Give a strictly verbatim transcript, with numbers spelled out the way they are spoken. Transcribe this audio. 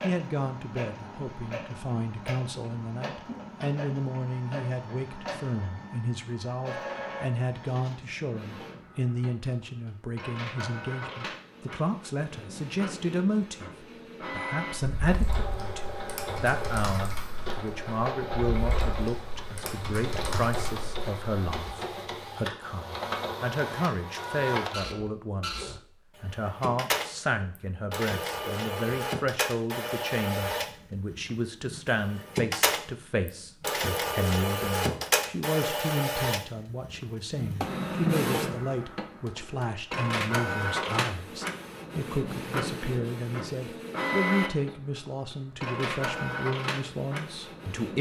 He had gone to bed, hoping to find counsel in the night, and in the morning he had waked firm in his resolve, and had gone to Shoreham in the intention of breaking his engagement. The clerk's letter suggested a motive, perhaps an adequate motive. That hour, to which Margaret Wilmot had looked as the great crisis of her life, had come, and her courage failed her all at once, and her heart sank in her breast on the very threshold of the chamber in which she was to stand face to face with Henry Dunbar. She was too intent on what she was saying to notice the light which flashed in the neighbour's eyes. It quickly disappeared, and he said, "Will you take Miss Lawson to the refreshment room, Miss Lawrence?" To